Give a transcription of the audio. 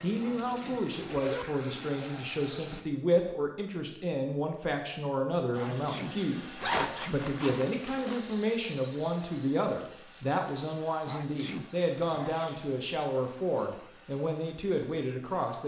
He knew how foolish it was for the stranger to show sympathy with or interest in one faction or another in a mountain feud, but to give any kind of information of one to the other, that was unwise indeed. They had gone down to a shallower ford, and when they two had waded across,